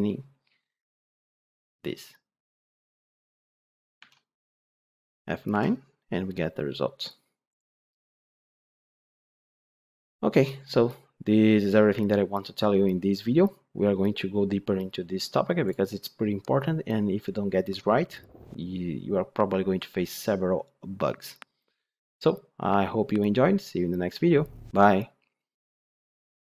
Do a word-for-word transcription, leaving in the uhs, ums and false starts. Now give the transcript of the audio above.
this F nine, and we get the results. Okay, so this is everything that I want to tell you in this video. We are going to go deeper into this topic because it's pretty important, and if you don't get this right, you, you are probably going to face several bugs. So I hope you enjoyed. See you in the next video. Bye.